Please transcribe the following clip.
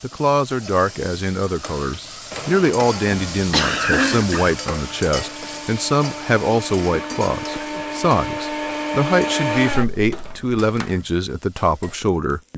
The claws are dark as in other colors. Nearly all Dandy Dinmats have some white on the chest, and some have also white claws. Size. The height should be from 8 to 11 inches at the top of shoulder.